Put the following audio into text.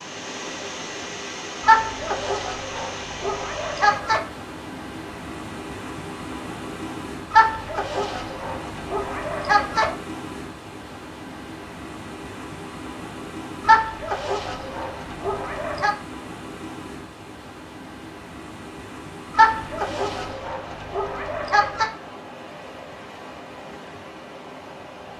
(no speech)